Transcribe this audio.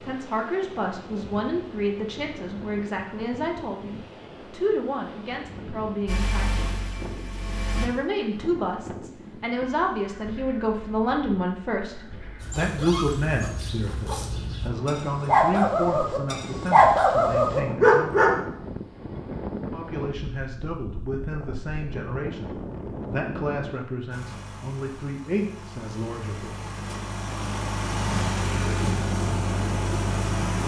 Since Harker's bust was 1 in 3, the chances were exactly as I told you, 2 to 1 against the pearl being captured. There remained 2 busts, and it was obvious that he would go for the London one first. That group of men, Searfoot, has left only 3/4 enough descendants to maintain the group. The population has doubled within the same generation. That class represents only 3/8 as large a group.